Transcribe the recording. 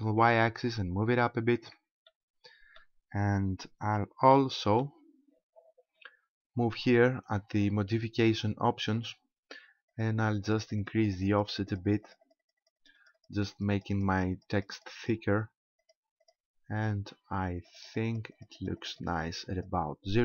the y-axis and move it up a bit. And I'll also move here at the modification options, and I'll just increase the offset a bit, just making my text thicker, and I think it looks nice at about 0.